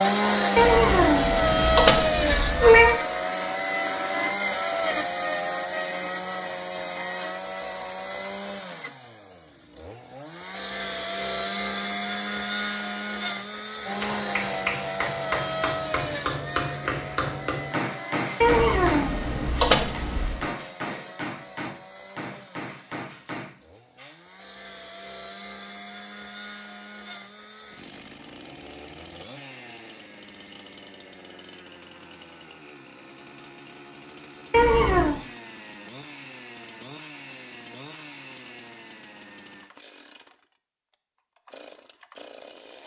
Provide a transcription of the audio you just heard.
(no speech)